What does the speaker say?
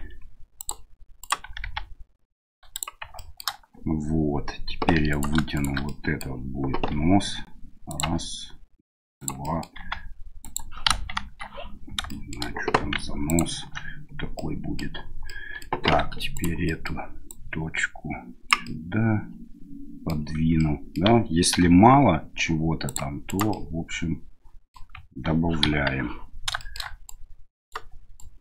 Вот. Теперь я вытяну вот это. Вот будет нос. Раз, два. Не знаю, что там за нос. Такой будет. Так, теперь эту точку сюда подвину. Да? Если мало чего-то там, то, в общем, добавляем.